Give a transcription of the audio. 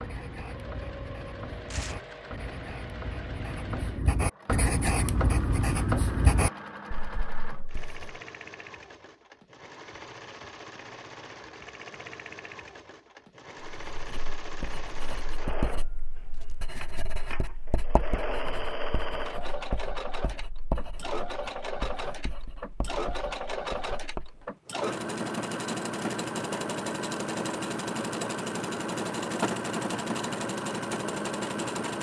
(no speech)